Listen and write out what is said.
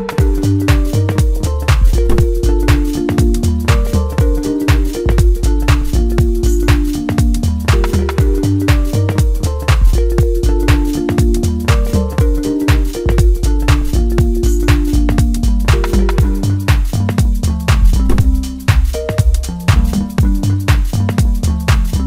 (no speech)